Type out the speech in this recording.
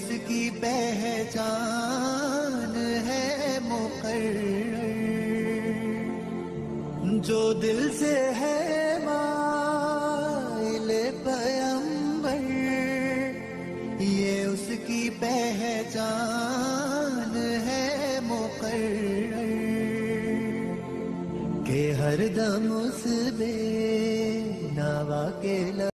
इसकी पहचान है मुकर्रर, जो दिल से है माइले पैगंबर, ये उसकी पहचान है मुकर्रर, के हर दम उस बेनवा के